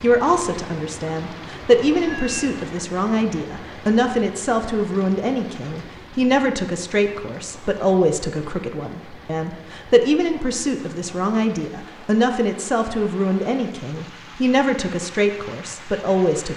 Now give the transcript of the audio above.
You are also to understand that even in pursuit of this wrong idea, enough in itself to have ruined any king, he never took a straight course, but always took a crooked one. And that even in pursuit of this wrong idea, enough in itself to have ruined any king, he never took a straight course, but always took